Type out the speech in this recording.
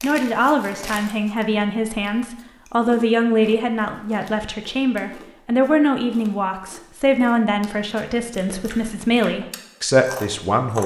Nor did Oliver's time hang heavy on his hands, although the young lady had not yet left her chamber, and there were no evening walks, save now and then for a short distance with Mrs. Maylie. Except this one